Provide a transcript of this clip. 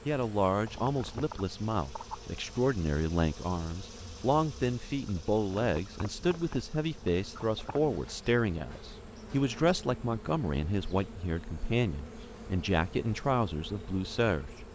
He had a large, almost lipless mouth, extraordinary lank arms, long thin feet and bow legs, and stood with his heavy face thrust forward, staring at us. He was dressed like Montgomery and his white haired companion, in jacket and trousers of blue serge.